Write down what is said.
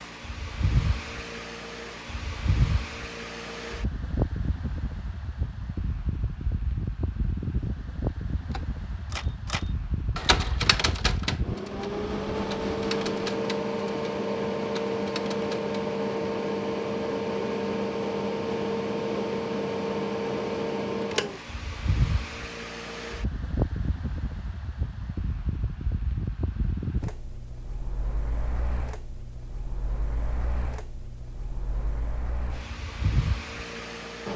(no speech)